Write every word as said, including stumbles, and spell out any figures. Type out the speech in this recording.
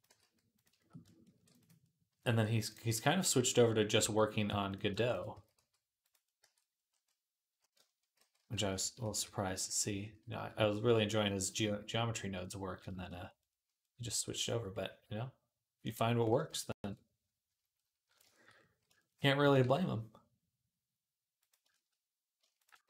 And then he's he's kind of switched over to just working on Godot, which I was a little surprised to see. You know, I, I was really enjoying his ge geometry nodes work, and then uh, he just switched over. But you know, if you find what works, then can't really blame him.